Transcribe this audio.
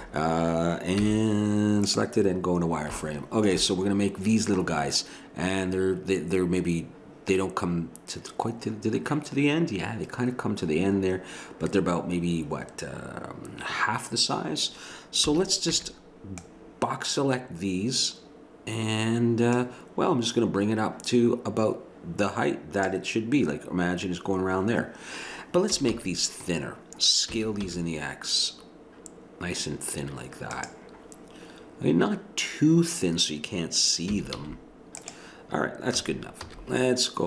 and select it and go into wireframe. Okay, so we're gonna make these little guys, and they're maybe they don't come to quite. Do they come to the end? Yeah, they kind of come to the end there, but they're about maybe what half the size. So let's just box select these, and well, I'm just gonna bring it up to about the height that it should be. Like imagine it's going around there, but let's make these thinner. Scale these in the X, nice and thin like that. I mean, not too thin so you can't see them. All right, that's good enough. Let's go